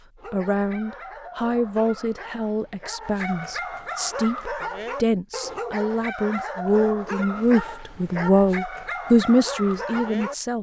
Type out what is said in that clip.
Around, high-vaulted hell expands, steep, dense, a labyrinth walled and roofed with woe, whose mysteries even itself